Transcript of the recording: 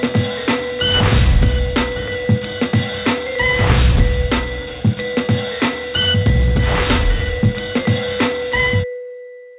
(no speech)